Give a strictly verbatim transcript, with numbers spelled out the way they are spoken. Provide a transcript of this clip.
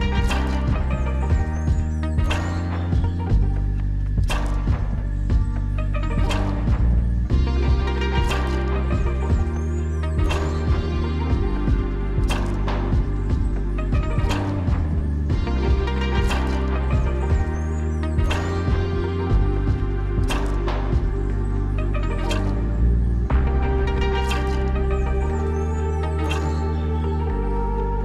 (no speech)